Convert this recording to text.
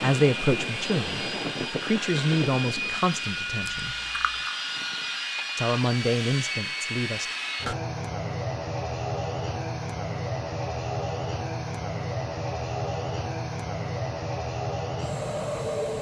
As they approach maturity, the creatures need almost constant attention. Our mundane instincts lead us.